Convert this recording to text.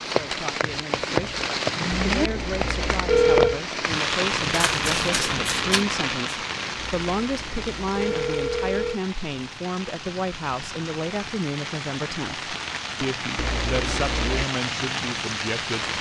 Not the administration. To their great surprise, however, in the face of that reckless and extreme sentence, the longest picket line of the entire campaign formed at the White House in the late afternoon of November 10th. That such women should be subjected